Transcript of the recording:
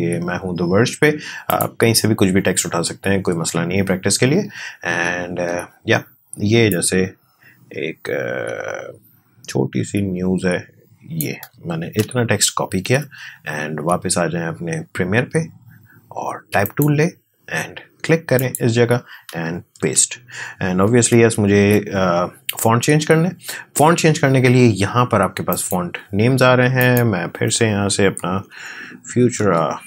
ये मैं हूँ द वर्ज पे, आप कहीं से भी कुछ भी टेक्स्ट उठा सकते हैं, कोई मसला नहीं है प्रैक्टिस के लिए। एंड या ये जैसे एक छोटी सी न्यूज़ है, ये मैंने इतना टेक्स्ट कॉपी किया एंड वापस आ जाएं अपने प्रीमियर पे और टाइप टूल ले एंड क्लिक करें इस जगह and paste. And obviously yes मुझे फ़ॉन्ट चेंज करना है। फ़ॉन्ट चेंज करने के लिए यहाँ पर आपके पास फ़ॉन्ट नेम्स आ रहे हैं। मैं फिर से यहाँ से अपना फ्यूचरा